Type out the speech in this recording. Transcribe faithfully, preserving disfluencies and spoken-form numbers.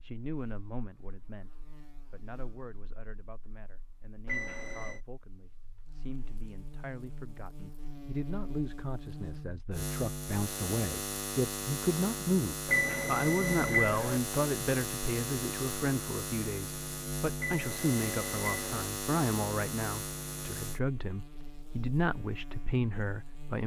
She knew in a moment what it meant, but not a word was uttered about the matter, and the name of Karl Wolkenlicht seemed to be entirely forgotten. He did not lose consciousness as the truck bounced away, yet he could not move. I was not well, and thought it better to pay a visit to a friend for a few days, but I shall soon make up for lost time, for I am all right now. To have drugged him, he did not wish to pain her